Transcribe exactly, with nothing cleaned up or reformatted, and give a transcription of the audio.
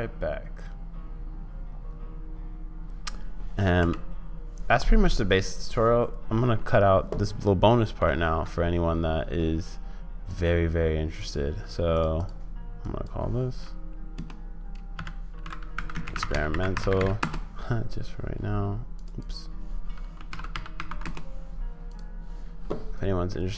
Right back. Um, that's pretty much the basic tutorial. I'm gonna cut out this little bonus part now for anyone that is very, very interested. So I'm gonna call this experimental, just for right now. Oops. If anyone's interested.